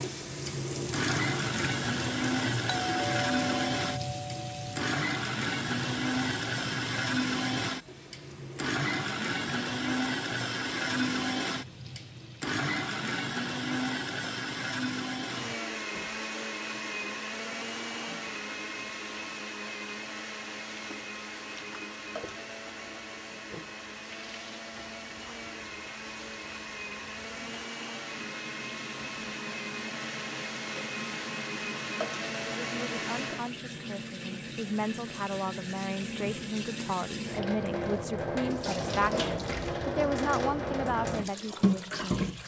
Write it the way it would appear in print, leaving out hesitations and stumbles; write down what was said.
It was his unconscious criticism, his mental catalogue of Marian's graces and good qualities, admitting, with supreme satisfaction, that there was not one thing about her that he could wish changed.